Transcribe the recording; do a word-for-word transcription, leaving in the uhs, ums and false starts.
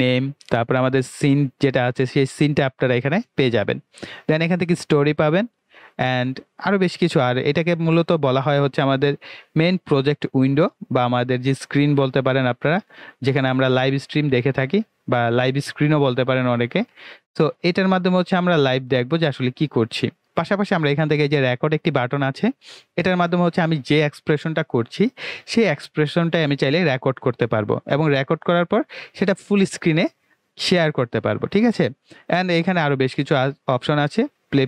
Name, তারপর আমাদের scene যেটা আছে সেই সিনটা আপনারা এখানে পেয়ে যাবেন। দেন এখান থেকে স্টোরি পাবেন অ্যান্ড আরও বেশ কিছু। আর এটাকে মূলত বলা হয় হচ্ছে আমাদের মেন প্রজেক্ট উইন্ডো বা আমাদের যে স্ক্রিন বলতে পারেন আপনারা, যেখানে আমরা লাইভ স্ট্রিম দেখে থাকি বা লাইভ স্ক্রিনও বলতে পারেন অনেকে। তো এটার মাধ্যমে হচ্ছে আমরা লাইভ দেখবো যে আসলে কি করছি। পাশাপাশি আমরা এখান থেকে যে রেকর্ড একটি বাটন আছে, এটার মাধ্যমে হচ্ছে আমি যে এক্সপ্রেশনটা করছি সেই এক্সপ্রেশনটাই আমি চাইলে রেকর্ড করতে পারবো এবং রেকর্ড করার পর সেটা ফুল স্ক্রিনে শেয়ার করতে পারবো, ঠিক আছে। অ্যান্ড এখানে আরও বেশ কিছু অপশন আছে, প্লে